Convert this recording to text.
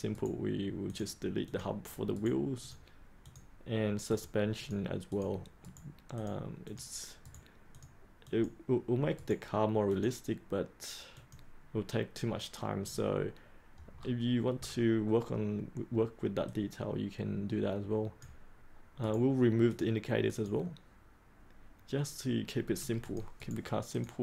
simple. We will just delete the hub for the wheels and suspension as well. It will make the car more realistic, but it will take too much time. So if you want to work with that detail, you can do that as well. We'll remove the indicators as well, just to keep it simple, keep the car simple.